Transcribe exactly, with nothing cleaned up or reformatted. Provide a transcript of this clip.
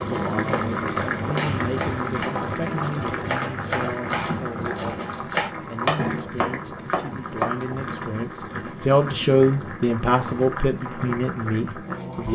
Wow, it's amazing because technology itself totally offers a new experience, excuse me, blinding experience. Failed to show the impassable pit between it and me.